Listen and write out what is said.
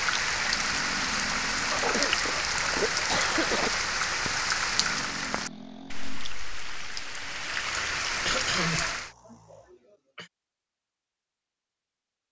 (no speech)